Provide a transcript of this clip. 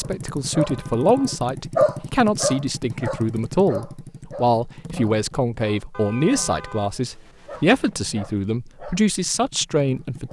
spectacles suited for long sight, he cannot see distinctly through them at all, while if he wears concave or near-sight glasses, the effort to see through them produces such strain and fatigue